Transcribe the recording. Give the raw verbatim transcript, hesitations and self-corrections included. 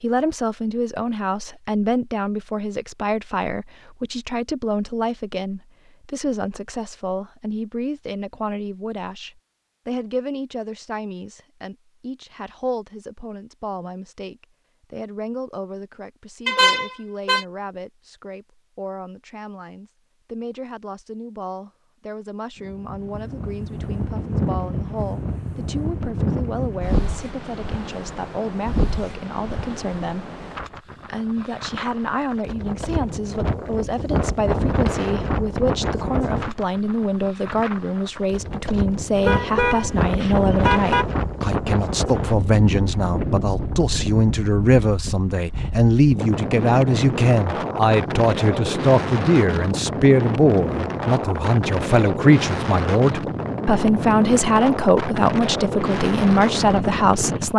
He let himself into his own house and bent down before his expired fire, which he tried to blow into life again. This was unsuccessful, and he breathed in a quantity of wood ash. They had given each other stymies, and each had holed his opponent's ball by mistake. They had wrangled over the correct procedure if you lay in a rabbit scrape or on the tram lines. The Major had lost a new ball. There was a mushroom on one of the greens between Puffin's ball and the hole. The two were perfectly well aware of the sympathetic interest that old Matthew took in all that concerned them, and that she had an eye on their evening seances was evidenced by the frequency with which the corner of the blind in the window of the garden room was raised between, say, half past nine and eleven at night. I cannot stop for vengeance now, but I'll toss you into the river someday and leave you to get out as you can. I taught you to stalk the deer and spear the boar, not to hunt your fellow creatures, my lord. Puffin found his hat and coat without much difficulty and marched out of the house,